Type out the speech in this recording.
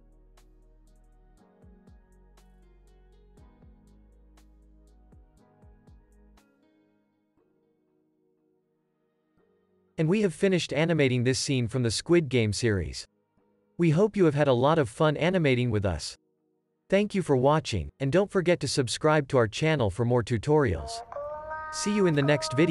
And we have finished animating this scene from the Squid Game series. We hope you have had a lot of fun animating with us. Thank you for watching, and don't forget to subscribe to our channel for more tutorials. See you in the next video.